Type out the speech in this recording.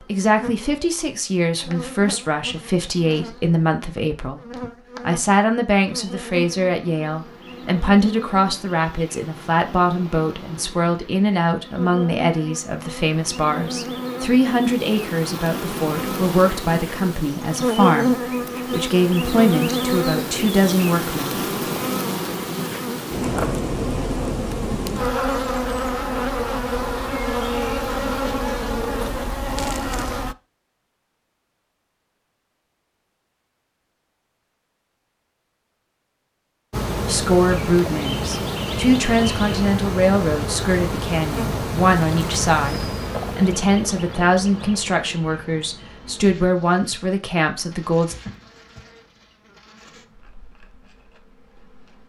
Exactly 56 years from the first rush of '58 in the month of April, I sat on the banks of the Fraser at Yale and punted across the rapids in a flat-bottomed boat and swirled in and out among the eddies of the famous bars. 300 acres about the fort were worked by the company as a farm, which gave employment to about 24 workmen. Scored broodmares. 2 transcontinental railroads skirted the canyon, one on each side, and the tents of 1,000 construction workers stood where once were the camps of the gold.